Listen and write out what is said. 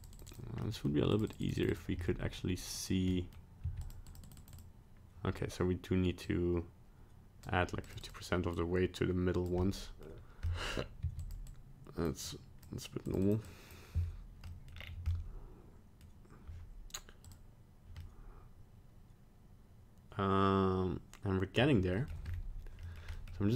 This would be a little bit easier if we could actually see. Okay, so we do need to add like 50% of the weight to the middle ones. That's a bit normal. And we're getting there.